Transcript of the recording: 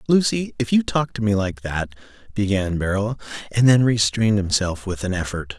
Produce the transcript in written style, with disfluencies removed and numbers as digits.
"Lucy, if you talk to me like that," began Beryl, and then restrained himself with an effort.